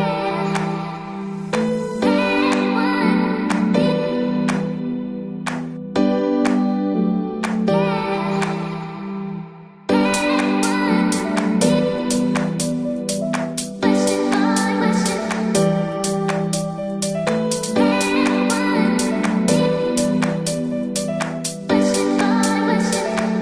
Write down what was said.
(no speech)